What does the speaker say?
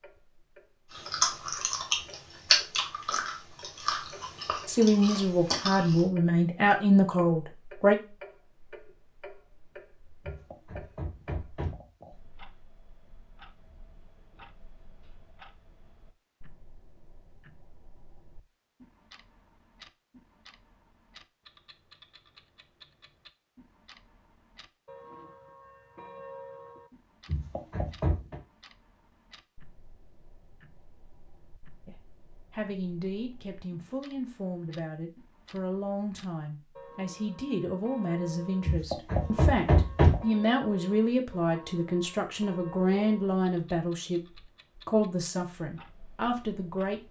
Silly miserable cardboard remained out in the cold. Great. Having indeed kept him fully informed about it for a long time, as he did of all matters of interest. In fact, the amount was really applied to the construction of a grand line of battleship called the Suffren, after the great